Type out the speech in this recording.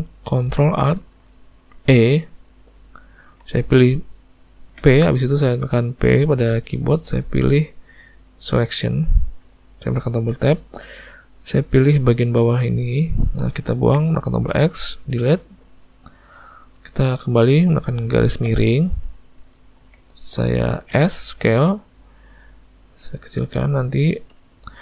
Ctrl Alt E, saya pilih P, habis itu saya tekan P pada keyboard, saya pilih selection, saya menekan tombol tab, saya pilih bagian bawah ini, nah kita buang, menekan tombol X, delete, kita kembali menekan garis miring, saya S scale, saya kecilkan nanti,